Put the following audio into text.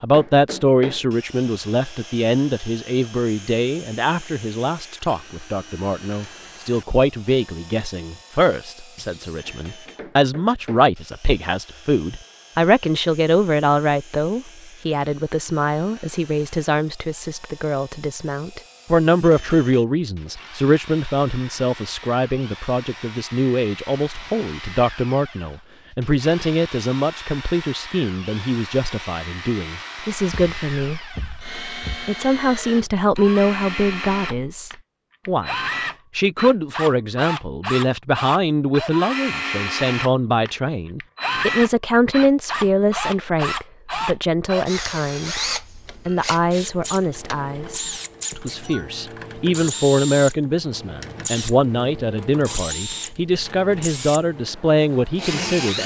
About that story, Sir Richmond was left at the end of his Avebury day, and after his last talk with Dr. Martineau, still quite vaguely guessing. "First," said Sir Richmond, "as much right as a pig has to food." "I reckon she'll get over it all right, though," he added with a smile, as he raised his arms to assist the girl to dismount. For a number of trivial reasons, Sir Richmond found himself ascribing the project of this new age almost wholly to Dr. Martineau, and presenting it as a much completer scheme than he was justified in doing. "This is good for me. It somehow seems to help me know how big God is." "Why, she could, for example, be left behind with the luggage and sent on by train." It was a countenance fearless and frank, but gentle and kind, and the eyes were honest eyes. It was fierce, even for an American businessman, and one night at a dinner party, he discovered his daughter displaying what he considered